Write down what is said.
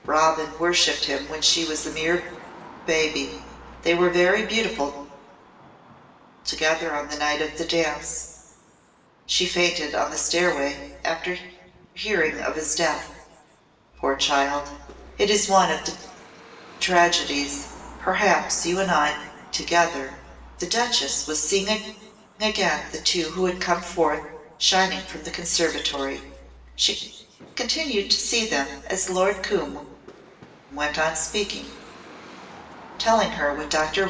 Robin worshipped him when she was a mere baby. They were very beautiful together on the night of the dance. She fainted on the stairway after hearing of his death. Poor child, it is one of the tragedies. Perhaps you and I together. The Duchess was seeing again the two who had come forth shining from the conservatory. She continued to see them as Lord Coombe went on speaking, telling her what Dr.